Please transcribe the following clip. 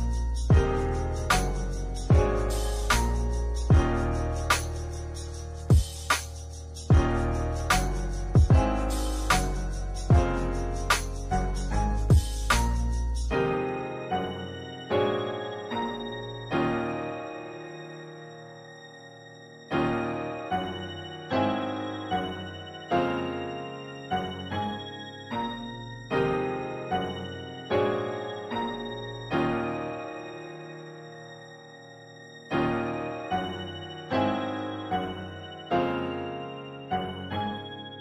(no speech)